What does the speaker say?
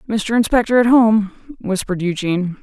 Mr. Inspector at home, whispered Eugene.